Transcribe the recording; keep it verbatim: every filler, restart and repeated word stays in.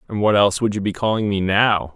And what else would you be calling me now?